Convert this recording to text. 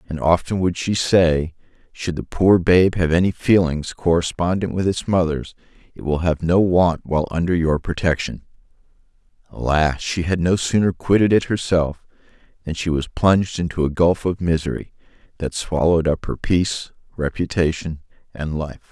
and often would she say, should the poor babe have any feelings correspondent with its mother's, it will have no want while under your protection. Alas, she had no sooner quitted it herself than she was plunged into a gulf of misery that swallowed up her peace, reputation, and life.